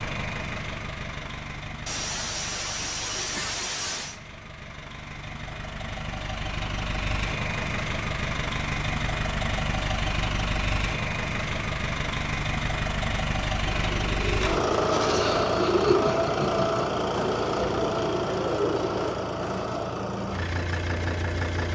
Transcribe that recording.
(no speech)